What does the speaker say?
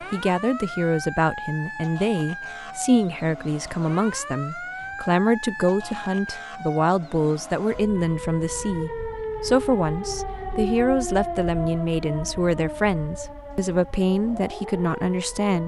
He gathered the heroes about him, and they, seeing Heracles come amongst them, clamored to go to hunt the wild bulls that were inland from the sea. So for once, the heroes left the Lemnian maidens who were their friends because of a pain that he could not understand.